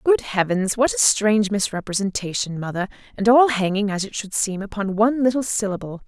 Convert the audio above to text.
Good heavens, what a strange misrepresentation, mother, and all hanging, as it should seem, upon one little syllable.